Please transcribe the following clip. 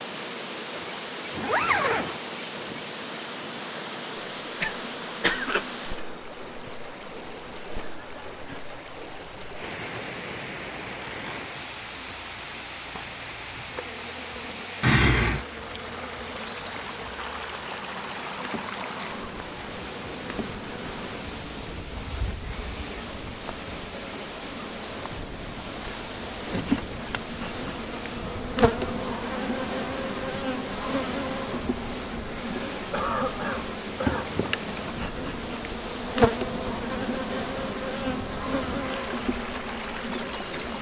(no speech)